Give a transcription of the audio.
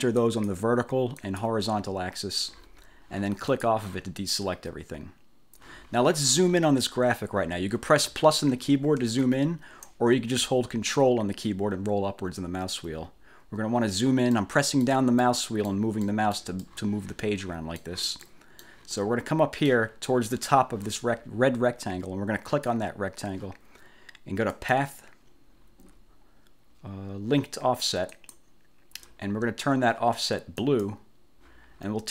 enter those on the vertical and horizontal axis, and then click off of it to deselect everything. Now let's zoom in on this graphic right now. You could press plus on the keyboard to zoom in, or you could just hold Control on the keyboard and roll upwards on the mouse wheel. We're going to want to zoom in. I'm pressing down the mouse wheel and moving the mouse to move the page around like this. So we're going to come up here towards the top of this red rectangle, and we're going to click on that rectangle and go to Path, Linked Offset, and we're going to turn that offset blue, and we'll